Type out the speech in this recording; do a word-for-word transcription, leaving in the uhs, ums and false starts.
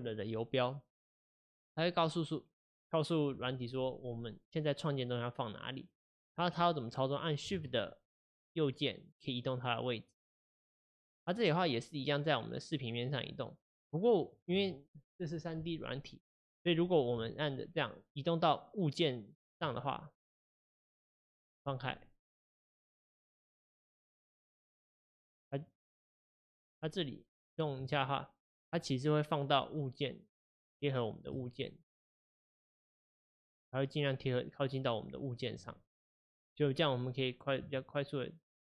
了的游标，它会告诉告诉软体说我们现在创建东西要放哪里，然后它要怎么操作，按 Shift 的右键可以移动它的位置。啊，这里的话也是一样，在我们的视平面上移动。不过因为这是 三 D 软体，所以如果我们按着这样移动到物件上的话，放开，它它这里用一下哈，它其实会放到物件，贴合我们的物件，它会尽量贴合靠近到我们的物件上，就这样我们可以快比较快速的